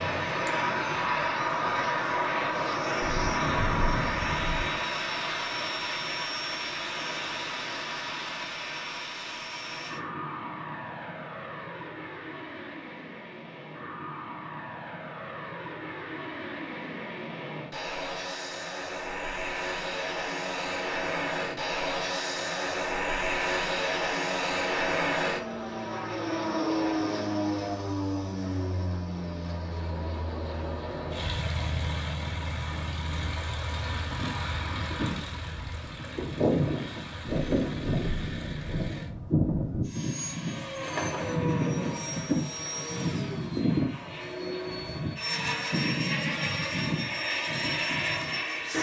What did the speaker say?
(no speech)